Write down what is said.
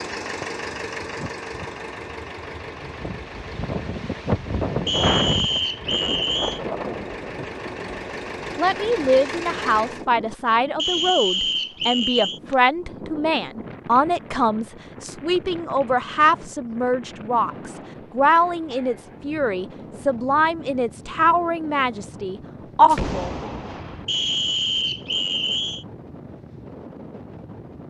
Let me live in a house by the side of the road and be a friend to man. On it comes, sweeping over half-submerged rocks, growling in its fury, sublime in its towering majesty, awful.